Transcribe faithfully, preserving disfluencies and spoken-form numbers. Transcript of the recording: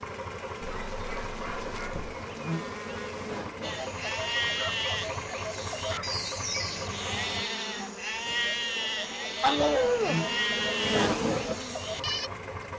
(no speech)